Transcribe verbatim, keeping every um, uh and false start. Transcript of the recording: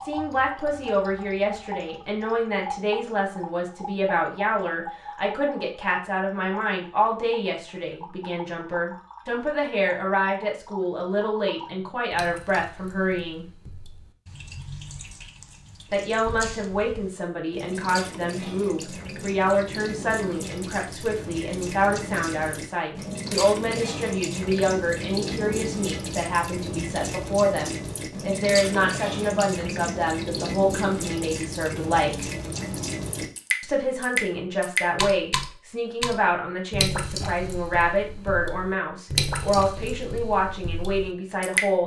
Seeing Black Pussy over here yesterday, and knowing that today's lesson was to be about Yowler, I couldn't get cats out of my mind all day yesterday, began Jumper. Jumper the Hare arrived at school a little late and quite out of breath from hurrying. That yell must have wakened somebody and caused them to move, for Yowler turned suddenly and crept swiftly and without a sound out of sight. The old men distributed to the younger any curious meat that happened to be set before them, if there is not such an abundance of them that the whole company may be served alike. Of his hunting in just that way, sneaking about on the chance of surprising a rabbit, bird, or mouse, or else patiently watching and waiting beside a hole